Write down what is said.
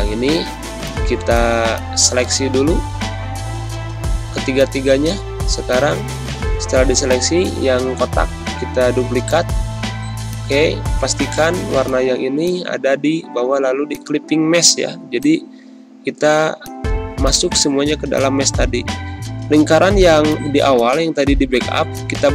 Yang ini kita seleksi dulu ketiga-tiganya. Sekarang setelah diseleksi yang kotak kita duplikat. Oke, pastikan warna yang ini ada di bawah lalu di clipping mesh ya. Jadi kita masuk semuanya ke dalam mesh tadi. Lingkaran yang di awal yang tadi di backup kita